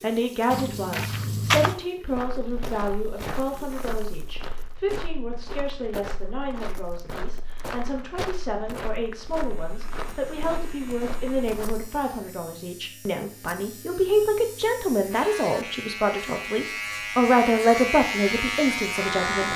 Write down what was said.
And neat gadget was. 17 pearls of a value of $1,200 each, 15 worth scarcely less than $900 apiece, and some 27 or 8 smaller ones that we held to be worth in the neighborhood of $500 each. "Now, Bunny, you'll behave like a gentleman, that is all," she responded thoughtfully. "Or rather, like a butler with the instincts of a gentleman,"